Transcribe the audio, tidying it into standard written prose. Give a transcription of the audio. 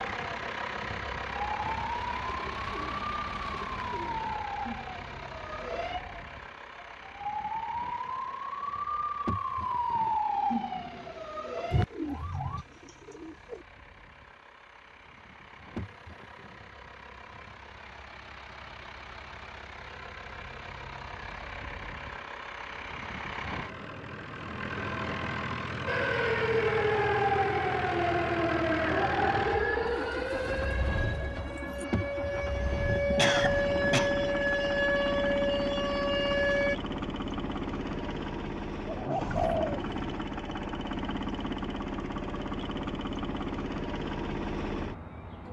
(no speech)